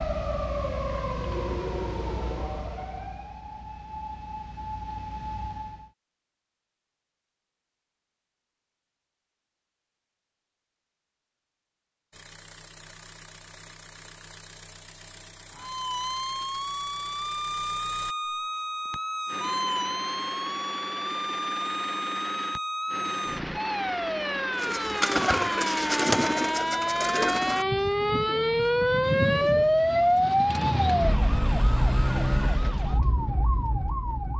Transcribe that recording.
(no speech)